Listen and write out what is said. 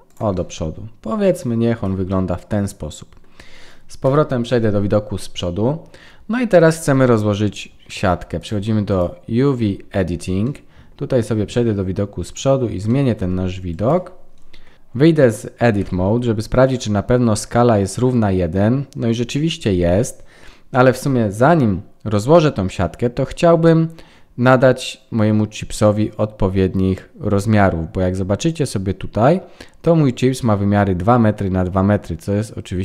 o do przodu. Powiedzmy, niech on wygląda w ten sposób. Z powrotem przejdę do widoku z przodu. No i teraz chcemy rozłożyć siatkę. Przechodzimy do UV Editing. Tutaj sobie przejdę do widoku z przodu i zmienię ten nasz widok. Wyjdę z Edit Mode, żeby sprawdzić, czy na pewno skala jest równa 1. No i rzeczywiście jest, ale w sumie zanim rozłożę tą siatkę, to chciałbym nadać mojemu chipsowi odpowiednich rozmiarów, bo jak zobaczycie sobie tutaj, to mój chips ma wymiary 2 metry na 2 metry, co jest oczywiście